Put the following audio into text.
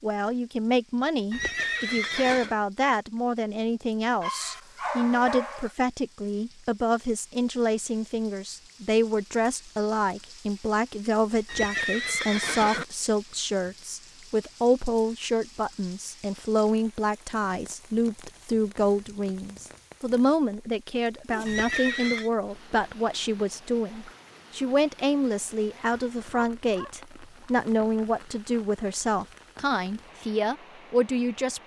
Well, you can make money if you care about that more than anything else. He nodded prophetically above his interlacing fingers. They were dressed alike in black velvet jackets and soft silk shirts, with opal shirt buttons and flowing black ties looped through gold rings. For the moment, they cared about nothing in the world but what she was doing. She went aimlessly out of the front gate, not knowing what to do with herself. Kind, Thea, or do you just